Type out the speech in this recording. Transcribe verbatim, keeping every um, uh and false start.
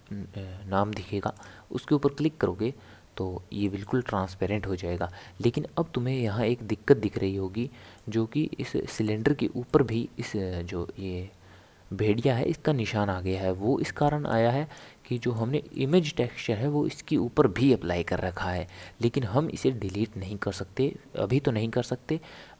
नाम दिखेगा, उसके ऊपर क्लिक करोगे तो ये बिल्कुल ट्रांसपेरेंट हो जाएगा। लेकिन अब तुम्हें यहाँ एक दिक्कत दिख रही होगी, जो कि इस सिलेंडर के ऊपर भी इस जो ये भेड़िया है इसका निशान आ गया है। वो इस कारण आया है कि जो हमने इमेज टेक्सचर है वो इसके ऊपर भी अप्लाई कर रखा है, लेकिन हम इसे डिलीट नहीं कर सकते, अभी तो नहीं कर सकते।